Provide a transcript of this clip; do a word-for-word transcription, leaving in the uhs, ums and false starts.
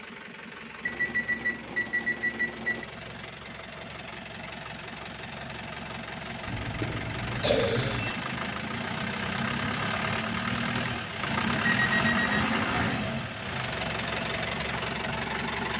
(no speech)